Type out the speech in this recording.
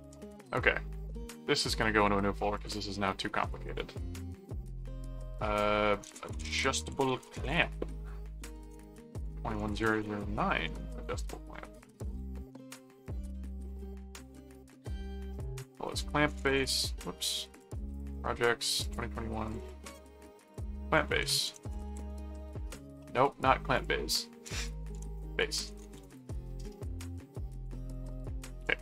Okay. This is going to go into a new folder because this is now too complicated. Adjustable clamp. 21009 adjustable clamp. Well, it's clamp base. Whoops. Projects 2021. Clamp base. Nope, not clamp base. Base. Okay.